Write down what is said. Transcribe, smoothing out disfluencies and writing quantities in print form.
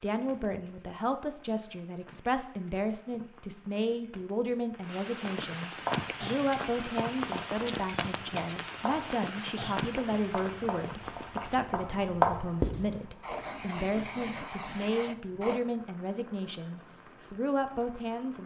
Daniel Burton, with a helpless gesture that expressed embarrassment, dismay, bewilderment, and resignation, threw up both hands and settled back in his chair. That done, she copied the letter word for word, except for the title of the poem submitted. Embarrassment, dismay, bewilderment, and resignation, threw up both hands and